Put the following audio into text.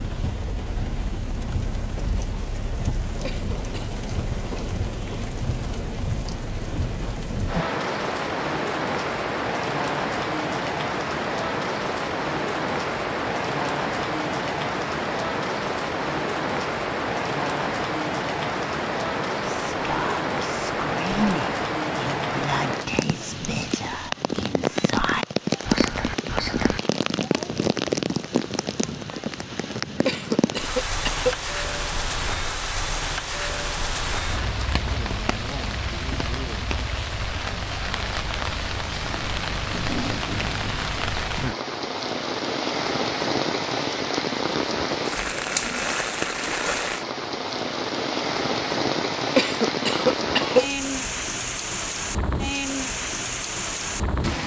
Stop screaming. Your blood tastes bitter inside.